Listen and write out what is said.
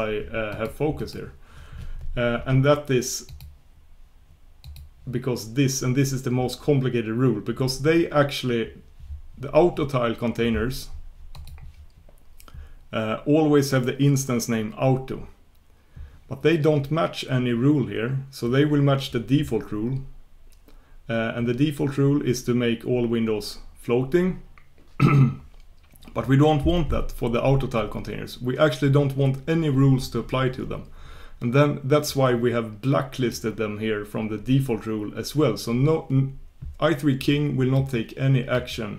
I have focus here. And that is because this is the most complicated rule, because they actually, the autotile containers always have the instance name auto, but they don't match any rule here, so they will match the default rule, and the default rule is to make all windows floating. But we don't want that for the autotile containers. We actually don't want any rules to apply to them. And then that's why we have blacklisted them here from the default rule as well. So no, i3king will not take any action